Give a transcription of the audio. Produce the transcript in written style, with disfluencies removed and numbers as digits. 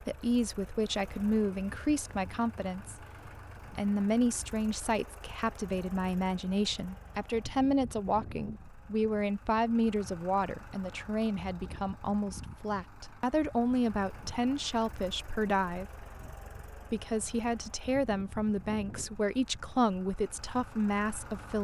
The ease with which I could move increased my confidence, and the many strange sights captivated my imagination. After 10 minutes of walking, we were in 5 meters of water, and the terrain had become almost flat. I gathered only about 10 shellfish per dive, because he had to tear them from the banks where each clung with its tough mass of filament.